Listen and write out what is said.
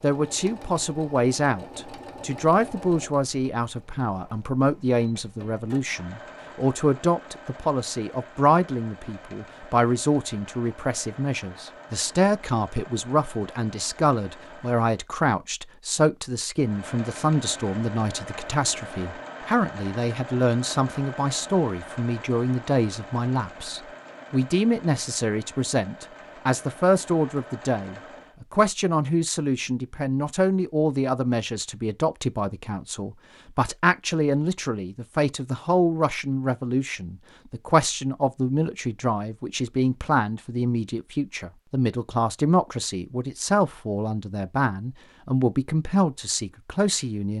There were two possible ways out: to drive the bourgeoisie out of power and promote the aims of the revolution, or to adopt the policy of bridling the people by resorting to repressive measures. The stair carpet was ruffled and discoloured where I had crouched, soaked to the skin from the thunderstorm the night of the catastrophe. Apparently they had learned something of my story from me during the days of my lapse. We deem it necessary to present, as the first order of the day, a question on whose solution depend not only all the other measures to be adopted by the Council, but actually and literally the fate of the whole Russian Revolution, the question of the military drive which is being planned for the immediate future. The middle-class democracy would itself fall under their ban and would be compelled to seek a closer union